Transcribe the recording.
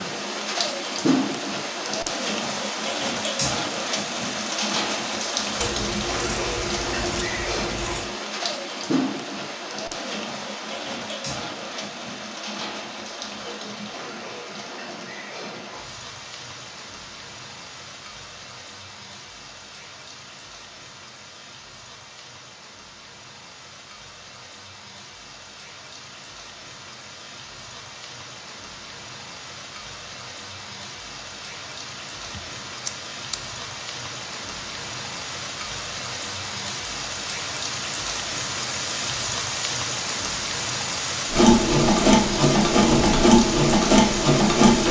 (no speech)